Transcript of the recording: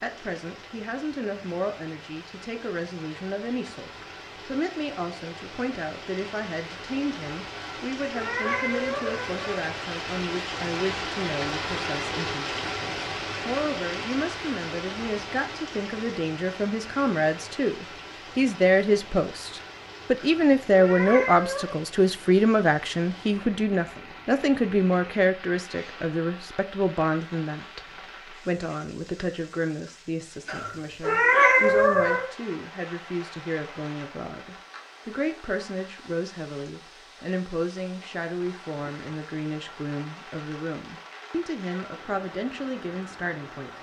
At present, he hasn't enough moral energy to take a resolution of any sort. Permit me also to point out that if I had detained him, we would have been committed to a course of action on which I wish to know the precise intention. Moreover, you must remember that he has got to think of the danger from his comrades, too. He's there at his post. But even if there were no obstacles to his freedom of action, he would do nothing. Nothing could be more characteristic of the respectable bond than that, went on, with a touch of grimness, the assistant commissioner, whose own wife, too, had refused to hear of going abroad. The great personage rose heavily, an imposing, shadowy form in the greenish gloom of the room. It seemed to him a providentially given starting point.